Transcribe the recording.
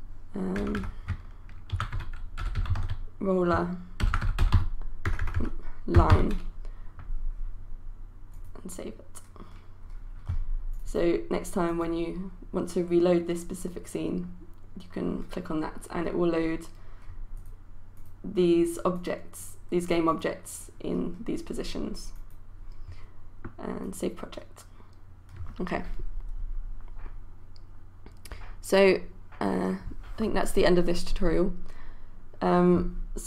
roller line and save it. So next time when you want to reload this specific scene, you can click on that and it will load these objects, these game objects in these positions. And save project. Okay. So I think that's the end of this tutorial.